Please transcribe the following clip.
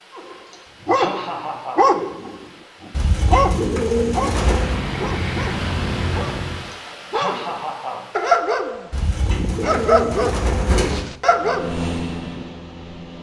(no speech)